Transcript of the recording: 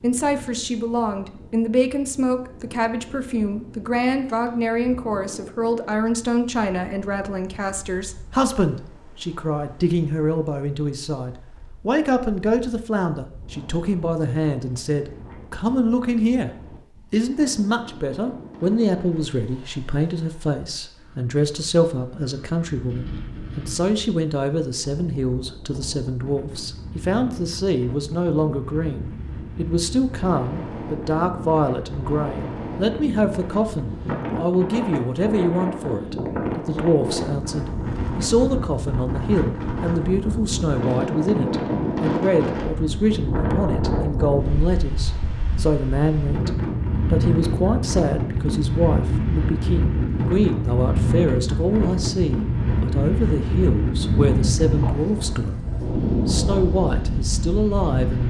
In Cyphers she belonged. In the bacon smoke, the cabbage perfume, the grand Wagnerian chorus of hurled ironstone china and rattling casters. "Husband!" she cried, digging her elbow into his side. "Wake up and go to the Flounder." She took him by the hand and said, "Come and look in here." "Isn't this much better?" When the apple was ready, she painted her face and dressed herself up as a countrywoman. And so she went over the 7 hills to the 7 dwarfs. He found the sea was no longer green. It was still calm, but dark violet and grey. "Let me have the coffin. I will give you whatever you want for it." But the dwarfs answered. He saw the coffin on the hill, and the beautiful Snow White within it, and read what was written upon it in golden letters. So the man went. But he was quite sad because his wife would be king. "Queen, thou art fairest of all I see, but over the hills where the 7 dwarfs dwell, Snow White is still alive and